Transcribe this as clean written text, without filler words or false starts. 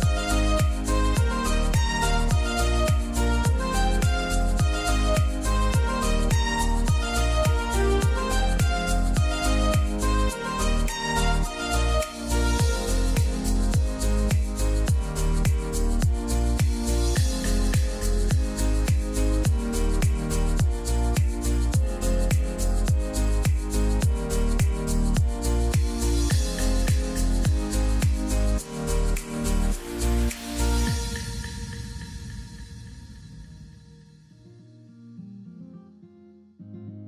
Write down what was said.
(no speech)